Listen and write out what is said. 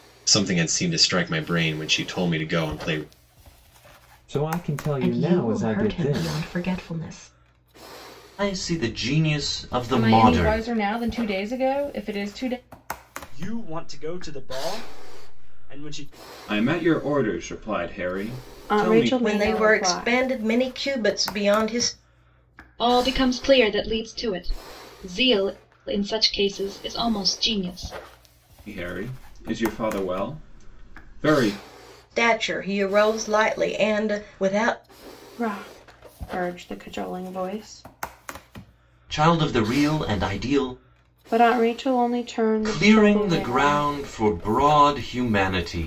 Something had seemed to strike my brain when she told me to go and play. So I can tell you now as I did then. Beyond forgetfulness. I see the genius of the modern. Am I any wiser now than 2 days ago? If it is 2 days. You want to go to the ball? And when she... I am at your orders, replied Harry. Rachel, when they were expanded many cubits beyond his... All becomes clear that leads to it. Zeal, in such cases, is almost genius. Harry, is your father well? Very. Stature, he arose lightly and without... urged the cajoling voice. Child of the real and ideal. But Aunt Rachel only turned... Clearing the ground for broad humanity.